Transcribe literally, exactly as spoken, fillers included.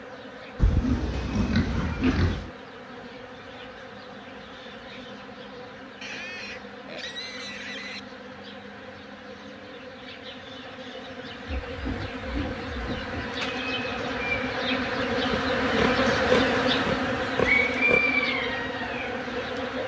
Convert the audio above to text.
(no speech)